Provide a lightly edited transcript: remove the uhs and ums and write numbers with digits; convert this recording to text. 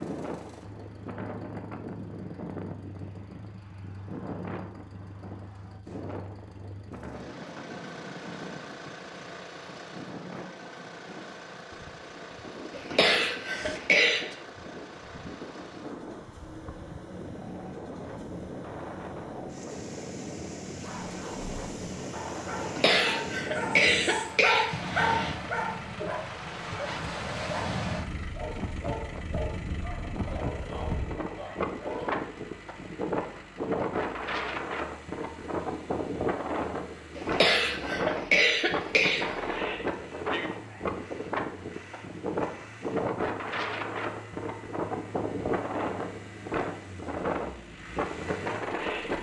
(no speech)